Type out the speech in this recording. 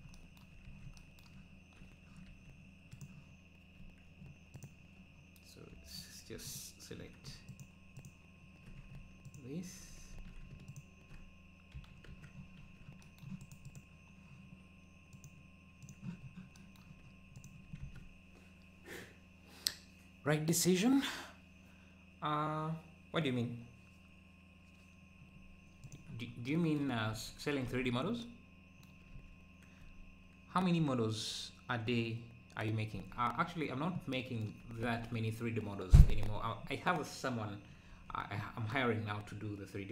So let's just select this. Right decision? What do you mean? Do you mean selling 3D models? How many models a day are you making? Actually, I'm not making that many 3D models anymore. I have someone I'm hiring now to do the 3D